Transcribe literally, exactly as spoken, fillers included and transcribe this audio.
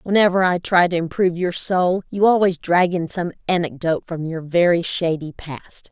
Whenever I try to improve your soul, you always drag in some anecdote from your very shady past.